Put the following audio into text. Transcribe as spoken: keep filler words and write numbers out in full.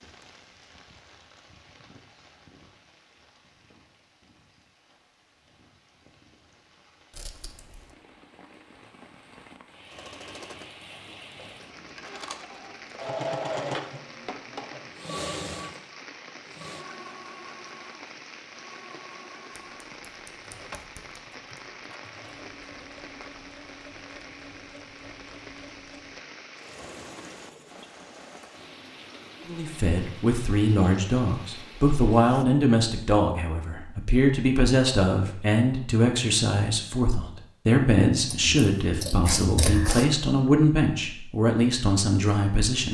Fed with three large dogs. Both the wild and domestic dog, however, appear to be possessed of and to exercise forethought. Their beds should, if possible, be placed on a wooden bench, or at least on some dry position.